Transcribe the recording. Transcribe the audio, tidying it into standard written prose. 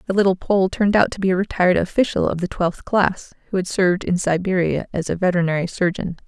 The little Pole turned out to be a retired official of the 12th class, who had served in Siberia as a veterinary surgeon.